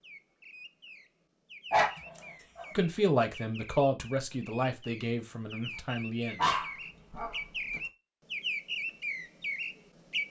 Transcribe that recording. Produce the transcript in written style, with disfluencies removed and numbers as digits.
Couldn't feel like them, the call to rescue the life they gave from an untimely end.